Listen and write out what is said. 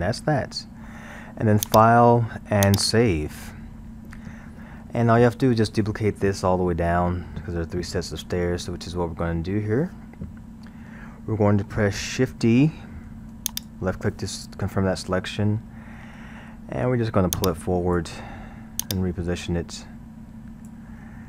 That's that. And then file and save. And all you have to do is just duplicate this all the way down, because there are 3 sets of stairs, which is what we're going to do here. We're going to press Shift D, left click to confirm that selection, and we're just going to pull it forward and reposition it.